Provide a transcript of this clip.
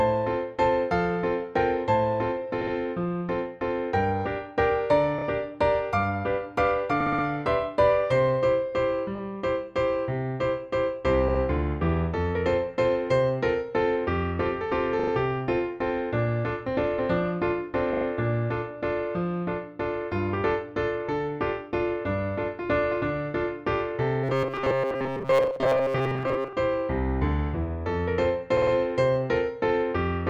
(no speech)